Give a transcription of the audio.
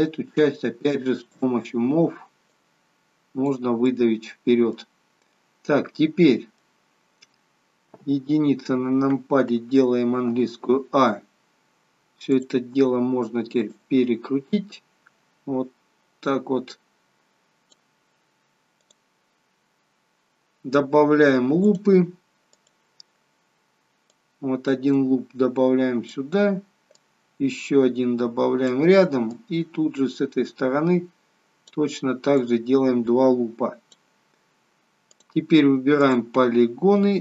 Эту часть опять же с помощью MOV можно выдавить вперед. Так, теперь единица на нампаде, делаем английскую А. Все это дело можно теперь перекрутить. Вот так вот. Добавляем лупы. Вот один луп добавляем сюда. Еще один добавляем рядом. И тут же с этой стороны точно так же делаем 2 лупа. Теперь выбираем полигоны.